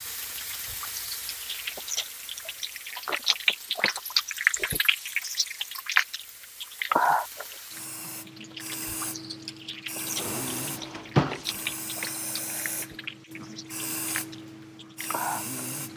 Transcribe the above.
(no speech)